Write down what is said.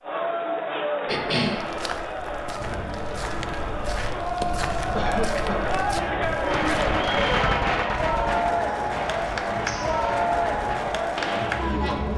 (no speech)